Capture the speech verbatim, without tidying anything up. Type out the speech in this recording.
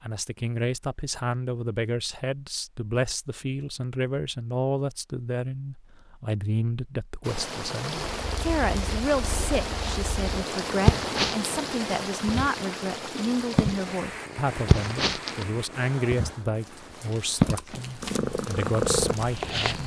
And as the king raised up his hand over the beggars' heads to bless the fields and rivers and all that stood therein, I dreamed that the quest was ended. Tara is real sick, she said with regret, and something that was not regret mingled in her voice. Half of them, for he was angry as the dyke horse struck him, and the gods smite him.